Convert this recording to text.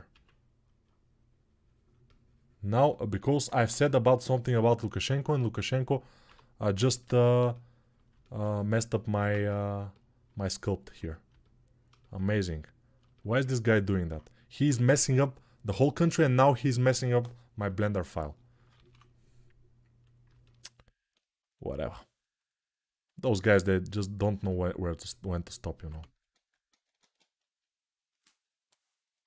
Now, because I've said something about Lukashenko, and Lukashenko just messed up my my sculpt here. Amazing. Why is this guy doing that? He's messing up the whole country, and now he's messing up my Blender file. Whatever. Those guys, they just don't know when to stop, you know.